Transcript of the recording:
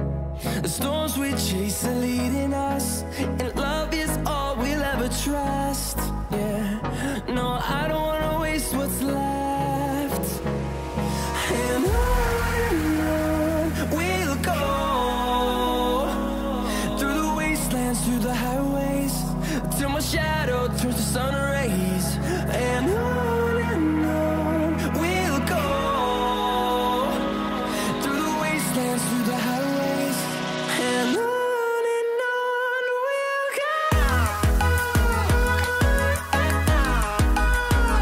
The storms we chase are leading us, and love is all we'll ever trust. Yeah, no, I don't wanna waste what's left. And on we'll go, through the wastelands, through the highways, till my shadow turns to sun rays. And on we'll go, through the wastelands, through the highways, and on we'll go.